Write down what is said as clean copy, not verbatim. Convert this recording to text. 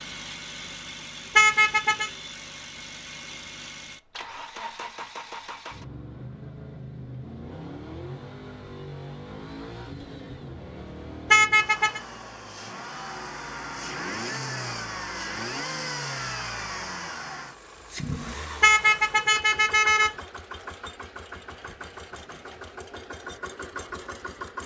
(no speech)